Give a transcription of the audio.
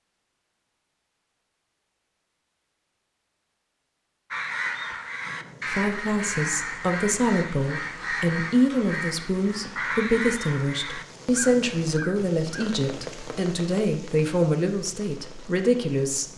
5 classes of the salad bowl, and even of the spoons, could be distinguished. 3 centuries ago they left Egypt, and today they form a little state. Ridiculous!